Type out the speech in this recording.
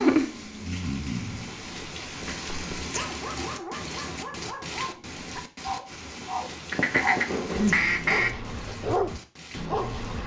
(no speech)